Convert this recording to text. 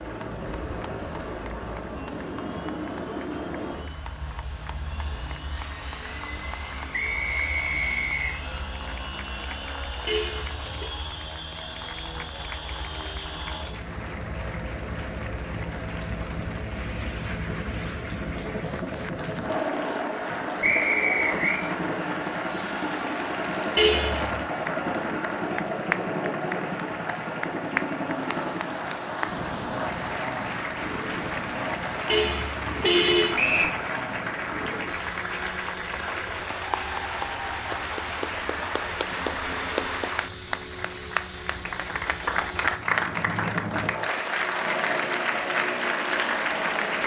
(no speech)